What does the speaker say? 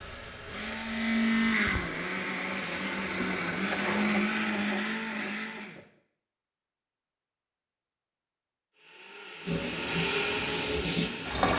(no speech)